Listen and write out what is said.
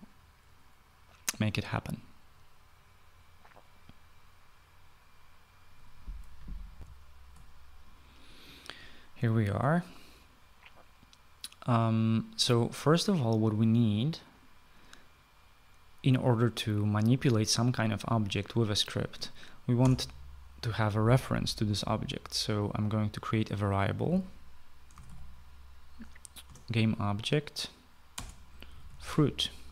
make it happen. Here we are. So first of all, what we need in order to manipulate some kind of object with a script, we want to have a reference to this object. So I'm going to create a variable, game object fruit.